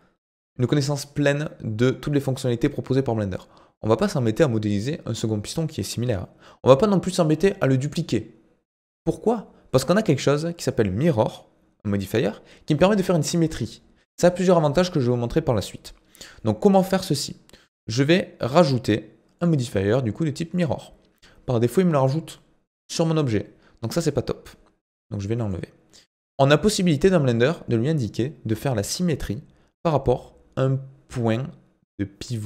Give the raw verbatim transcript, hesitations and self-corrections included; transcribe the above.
une connaissance pleine de toutes les fonctionnalités proposées par Blender. On ne va pas s'embêter à modéliser un second piston qui est similaire. On ne va pas non plus s'embêter à le dupliquer. Pourquoi? Parce qu'on a quelque chose qui s'appelle Mirror, un modifier, qui me permet de faire une symétrie. Ça a plusieurs avantages que je vais vous montrer par la suite. Donc comment faire ceci? Je vais rajouter un modifier du coup de type Mirror. Par défaut, il me le rajoute sur mon objet. Donc ça, c'est pas top. Donc je vais l'enlever. On a possibilité dans Blender de lui indiquer de faire la symétrie par rapport à un point de pivot.